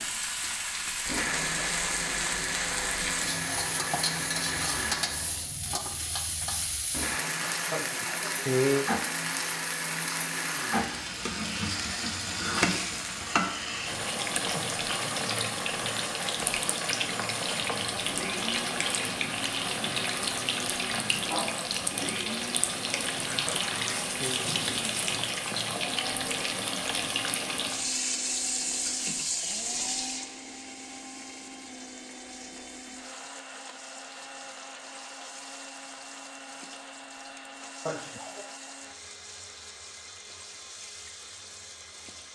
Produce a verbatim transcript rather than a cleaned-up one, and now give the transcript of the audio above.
Oke. Thank you.